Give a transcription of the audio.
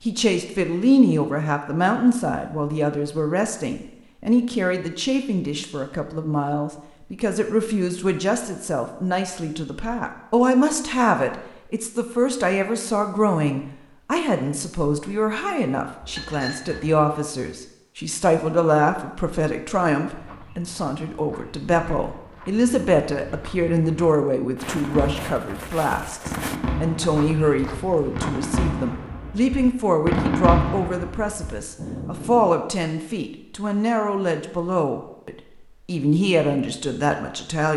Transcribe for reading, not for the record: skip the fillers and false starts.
He chased Fidilini over half the mountainside while the others were resting, and he carried the chafing dish for a couple of miles because it refused to adjust itself nicely to the pack. "Oh, I must have it. It's the first I ever saw growing. I hadn't supposed we were high enough." She glanced at the officers. She stifled a laugh of prophetic triumph and sauntered over to Beppo. Elisabetta appeared in the doorway with 2 rush-covered flasks, and Tony hurried forward to receive them. Leaping forward, he dropped over the precipice, a fall of 10 feet, to a narrow ledge below. Even he had understood that much Italian.